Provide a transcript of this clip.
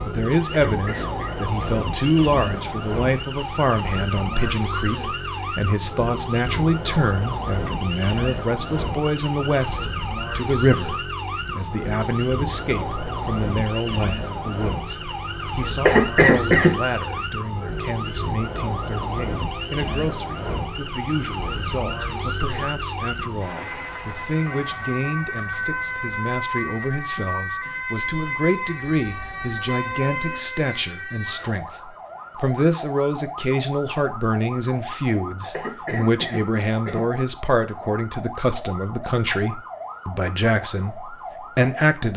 but there is evidence that he felt too large for the life of a farmhand on Pigeon Creek, and his thoughts naturally turned, after the manner of restless boys in the West, to the river as the avenue of escape from the narrow life of the woods. He saw a girl with a ladder during their canvass in 1838 in a grocery, with the usual result. But perhaps, after all, the thing which gained and fixed his mastery over his fellows was to a great degree his gigantic stature and strength. From this arose occasional heart-burnings and feuds, in which Abraham bore his part according to the custom of the country, by Jackson, and acted